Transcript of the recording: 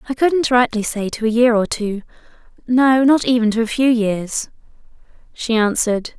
I couldn't rightly say to a year or two. No, not even to a few years. She answered,